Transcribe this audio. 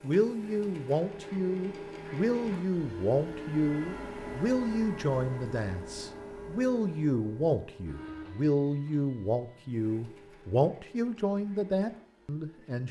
Will you, won't you? Will you, won't you? Will you join the dance? Will you, won't you? Will you, won't you? Won't you join the dance? And